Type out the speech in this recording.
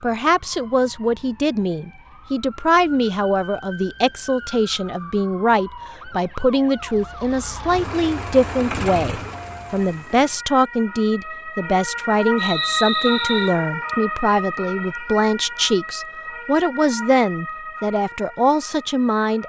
Perhaps it was what he did mean. He deprived me, however, of the exultation of being right by putting the truth in a slightly different way. From the best talk indeed, the best writing had something to learn. Me privately, with blanched cheeks, what it was then that after all such a mind